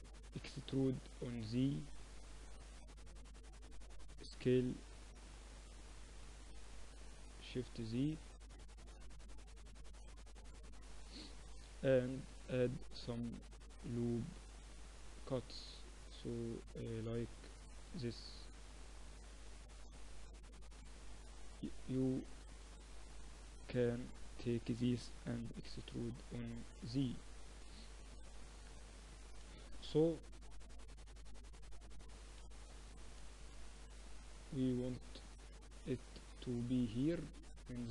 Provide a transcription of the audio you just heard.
extrude on the scale, shift Z, and add some loop cuts, so like this. You can take this and extrude on Z. So we want it to be here